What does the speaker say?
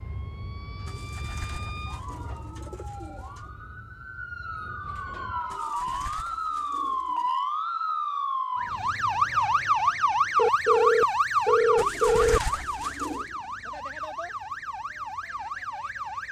(no speech)